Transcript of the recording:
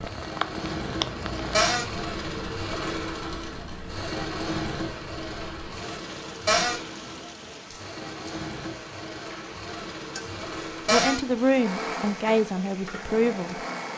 You'll enter the room and gaze on her with approval.